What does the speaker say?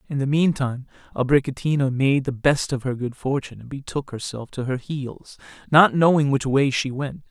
In the meantime, Abricotina made the best of her good fortune and betook herself to her heels, not knowing which way she went.